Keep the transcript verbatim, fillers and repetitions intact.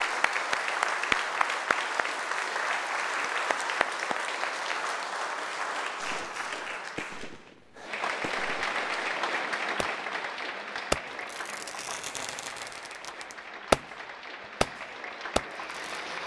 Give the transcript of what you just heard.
(no speech)